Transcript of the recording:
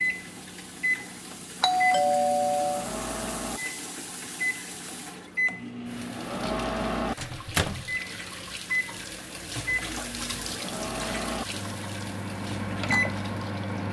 (no speech)